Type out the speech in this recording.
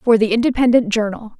For the Independent Journal.